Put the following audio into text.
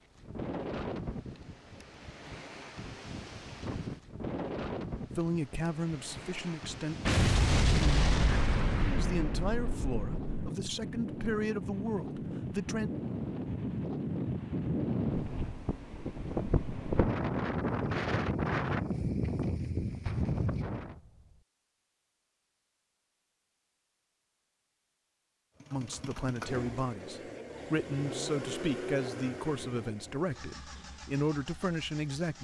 filling a cavern of sufficient extent is the entire flora of the second period of the world, the amongst the planetary bodies, written, so to speak, as the course of events directed, in order to furnish an exact